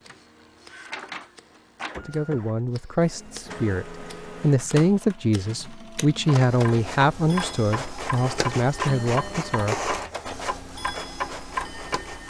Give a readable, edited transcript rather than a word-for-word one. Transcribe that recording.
Together one with Christ's Spirit. In the sayings of Jesus, which he had only half understood, whilst his master had walked this earth,